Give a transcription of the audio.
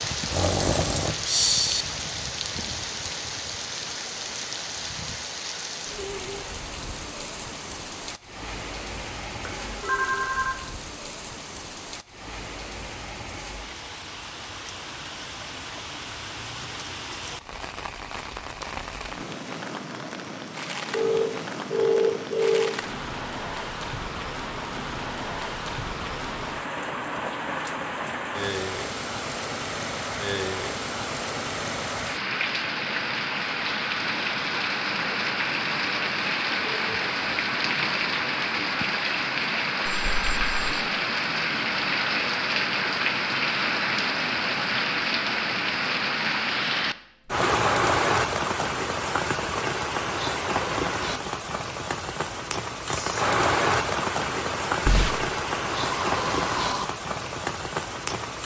(no speech)